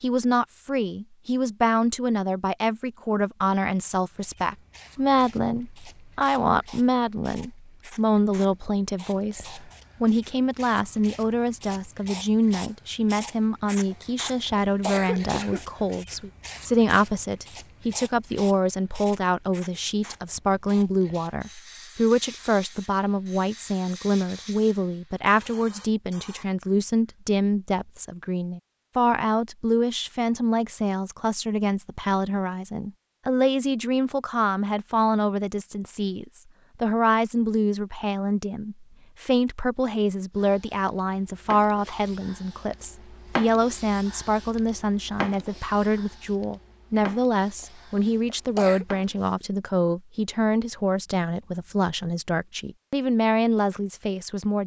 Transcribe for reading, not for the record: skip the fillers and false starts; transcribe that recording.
He was not free. He was bound to another by every cord of honor and self-respect. "Madeline, I want Madeline," moaned the little plaintive voice. When he came at last in the odorous dusk of the June night, she met him on the acacia-shadowed veranda with cold, sweet. Sitting opposite, he took up the oars and pulled out over the sheet of sparkling blue water, through which at first the bottom of white sand glimmered wavily, but afterwards deepened to translucent, dim depths of green. Far out, bluish, phantom-like sails clustered against the pallid horizon. A lazy, dreamful calm had fallen over the distant seas. The horizon blues were pale and dim. Faint purple hazes blurred the outlines of far-off headlands and cliffs. The yellow sand sparkled in the sunshine as if powdered with jewel. Nevertheless, when he reached the road branching off to the cove, he turned his horse down it with a flush on his dark cheek. Even Marian Leslie's face was more